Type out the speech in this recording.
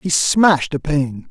He smashed a pane.